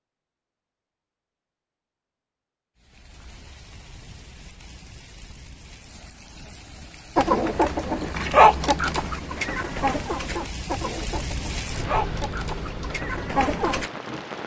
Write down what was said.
(no speech)